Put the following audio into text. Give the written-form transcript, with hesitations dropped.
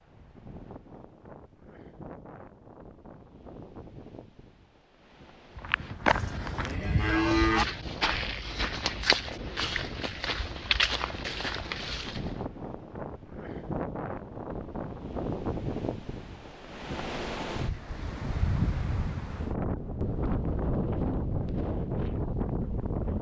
(no speech)